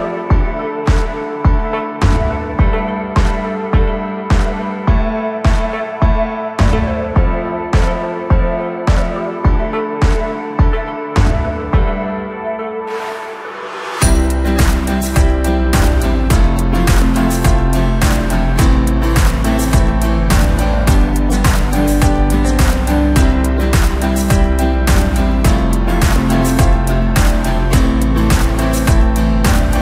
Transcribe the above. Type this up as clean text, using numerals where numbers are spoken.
(no speech)